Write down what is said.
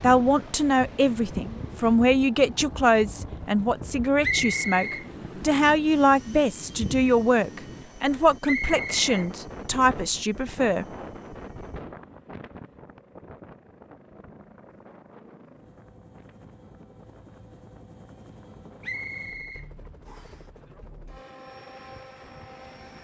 They'll want to know everything from where you get your clothes and what cigarettes you smoke to how you like best to do your work and what complexioned typist you prefer.